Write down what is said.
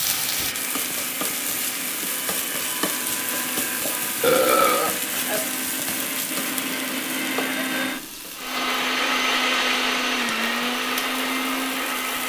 (no speech)